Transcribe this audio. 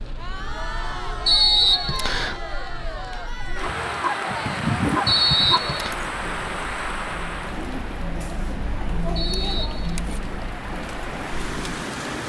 (no speech)